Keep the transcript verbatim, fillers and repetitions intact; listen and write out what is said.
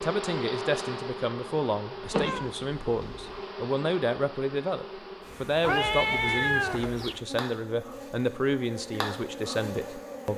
Tabatinga is destined to become before long a station of some importance and will no doubt rapidly develop, for there will stop the Brazilian steamers which ascend the river and the Peruvian steamers which descend it.